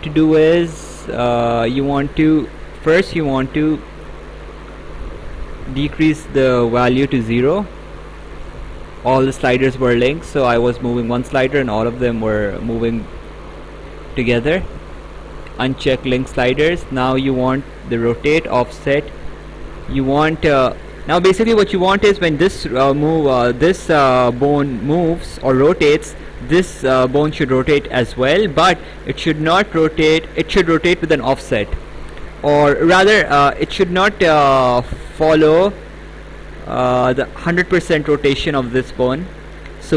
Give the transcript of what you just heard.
to do is you want to decrease the value to 0. All the sliders were linked, so I was moving one slider and all of them were moving together. Uncheck link sliders. Now you want the rotate offset. You want now basically what you want is when this bone moves or rotates, this bone should rotate as well, but it should not rotate. It should rotate with an offset, or rather it should not follow the 100% rotation of this bone. So